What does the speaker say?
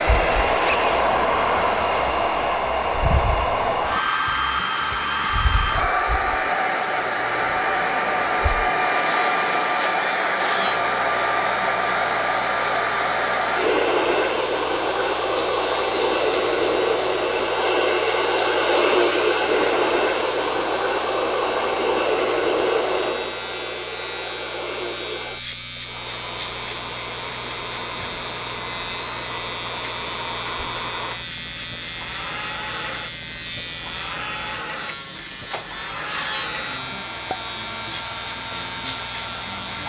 (no speech)